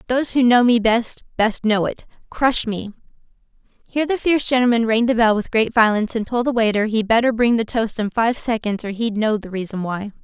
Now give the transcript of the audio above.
Those who know me best know it. Crush me." Here the fierce gentleman rang the bell with great violence and told the waiter he'd better bring the toast in 5 seconds or he'd know the reason why.